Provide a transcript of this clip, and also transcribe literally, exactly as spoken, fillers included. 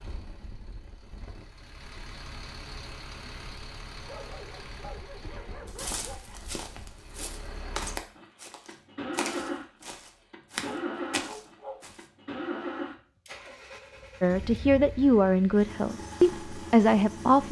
To hear that you are in good health, as I have often